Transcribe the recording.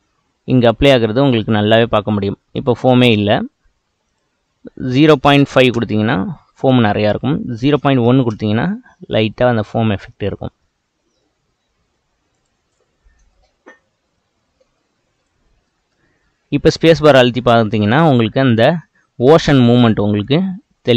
இங்கே அப்ளை ஆகிறது உங்களுக்கு நல்லாவே பார்க்க முடியும். இப்போ ஃபோமே இல்லை. 0.5 கொடுத்தீங்கன்னா ஃபோம் நிறையா இருக்கும். 0.1 கொடுத்தீங்கன்னா லைட்டாக அந்த ஃபோம் எஃபெக்ட் இருக்கும். இப்போ ஸ்பேஸ் பார் அழுத்தி பார்த்தீங்கன்னா உங்களுக்கு அந்த ஓஷன் மூமெண்ட் உங்களுக்கு